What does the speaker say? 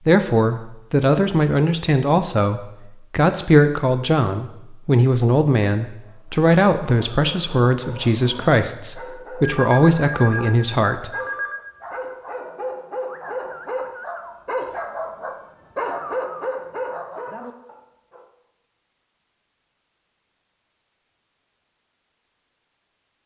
Therefore, that others might understand also, God's Spirit called John, when he was an old man, to write out those precious words of Jesus Christ's, which were always echoing in his heart.